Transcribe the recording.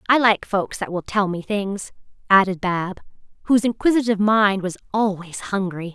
I like folks that will tell me things," added Bab, whose inquisitive mind was always hungry.